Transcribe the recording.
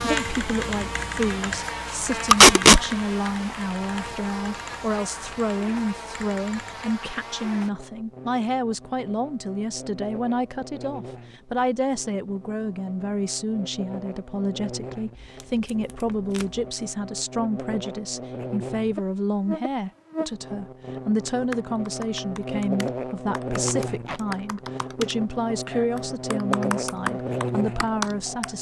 think people look like fools, sitting and watching a line hour after hour, or else throwing and catching nothing. My hair was quite long till yesterday when I cut it off, but I dare say it will grow again very soon, she added apologetically, thinking it probable the gypsies had a strong prejudice in favour of long hair. At her, and the tone of the conversation became of that pacific kind which implies curiosity on one side and the power of satisfaction